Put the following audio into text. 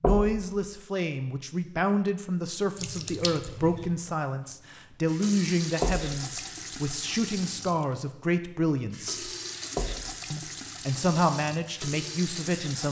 Noiseless flame, which rebounded from the surface of the earth, broke in silence, deluging the heavens with shooting stars of great brilliance, and somehow managed to make use of it in some